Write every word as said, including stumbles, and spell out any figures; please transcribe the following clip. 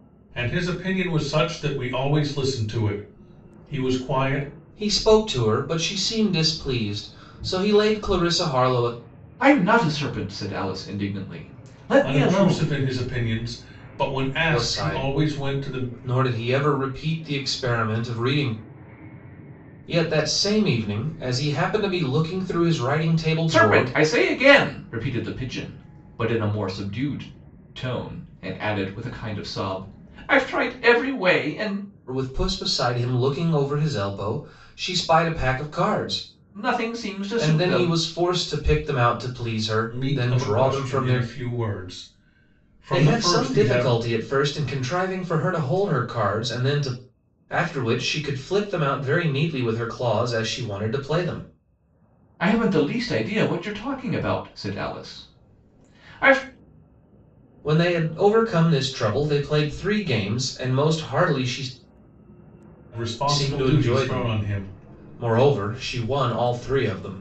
And his opinion was such that we always listened to it. He was quiet. He spoke to her, but she seemed displeased, so he laid Clarissa Harlowe at... I am not a serpent, said Alice indignantly. Let me alone. Unobtrusive in his opinions, but when asked, he always went to the... Nor did he ever repeat the experiment of reading. Yet that same evening, as he happened to be looking through his writing table drawer... Serpent, I say again, repeated the pigeon, but in a more subdued tone, and added with a kind of sob, I've tried every way, and... With Puss beside him looking over his elbow, she spied a pack of cards. Nothing seems to suit them. And then he was forced to pick them out to please her, Meet then draw them from their few words. From they the had some difficulty had... at first in contriving for her to hold her cards, and then to... After which she could flip them out very neatly with her claws as she wanted to play them. I haven't the least idea what you're talking about, said Alice. I've... When they had overcome this trouble, they played three games, and most heartily she seemed to enjoy them. On him. Moreover, she won all three of them.